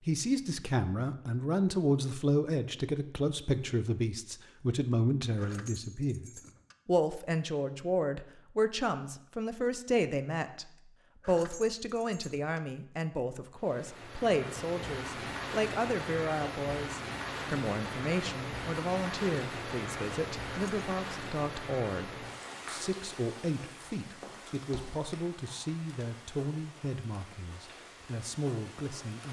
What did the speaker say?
He seized his camera and ran towards the floe edge to get a close picture of the beasts, which had momentarily disappeared. Wolf and George Ward were chums from the first day they met. Both wished to go into the army, and both, of course, played soldiers, like other virile boys. For more information or to volunteer, please visit LibriVox.org. 6 or 8 feet, it was possible to see their tawny head markings, their small glistening